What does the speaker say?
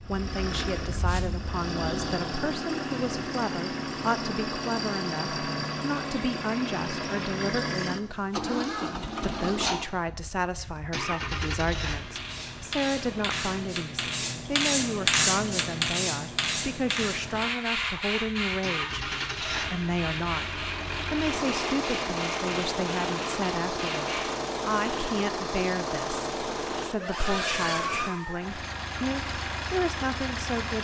One thing she had decided upon was that a person who was clever ought to be clever enough not to be unjust or deliberately unkind to anyone. But though she tried to satisfy herself with these arguments, Sarah did not find it easy. They know you are stronger than they are because you are strong enough to hold in your rage, and they are not. And they say stupid things they wish they hadn't said afterward. "I can't bear this," said the poor child, trembling. "There is nothing so good